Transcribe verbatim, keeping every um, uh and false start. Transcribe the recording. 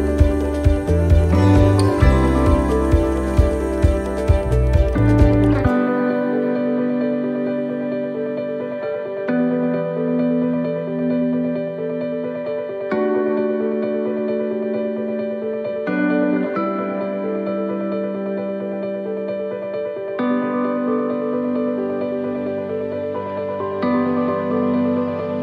(no speech)